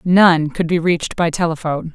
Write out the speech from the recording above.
None could be reached by telephone.